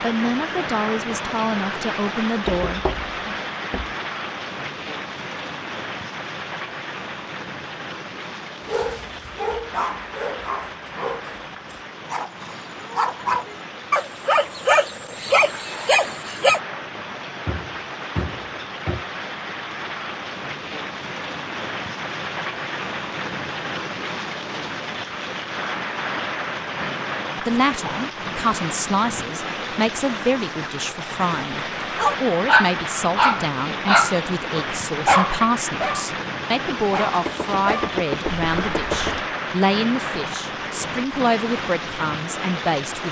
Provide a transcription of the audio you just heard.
but none of the dolls was tall enough to open the door. The latter, cut in slices, makes a very good dish for frying, or it may be salted down and served with egg sauce and parsnips. Make a border of fried bread round the dish. Lay in the fish, sprinkle over with breadcrumbs and baste with